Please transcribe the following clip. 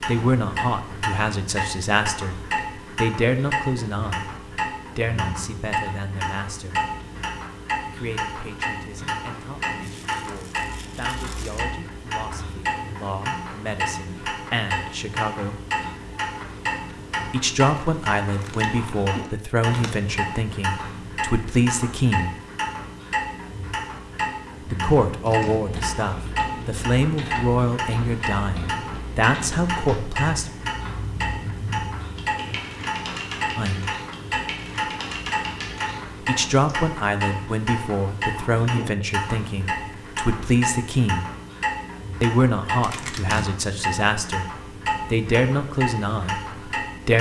They were not hot to hazard such disaster. They dared not close an eye, dare not see better than their master. Created patriotism and taught the nation war, founded theology, philosophy, law, medicine, and Chicago. Each dropped one eyelid when before the throne he ventured thinking 'twould please the king. The court all wore the stuff, the flame of royal anger dying. That's how court plaster. Each dropped one eyelid when before the throne he ventured thinking 'twould please the king. They were not hot to hazard such disaster. They dared not close an eye,